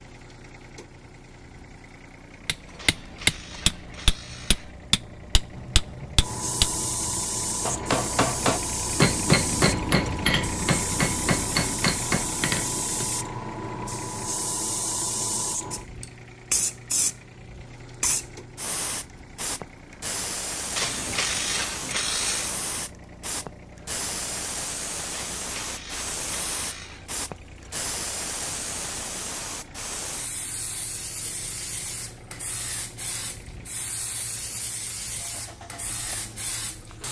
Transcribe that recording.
(no speech)